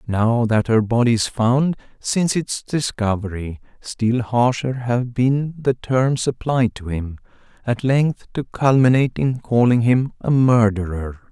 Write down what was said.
Now that her body is found, since its discovery, still harsher have been the terms applied to him, at length to culminate in calling him a murderer.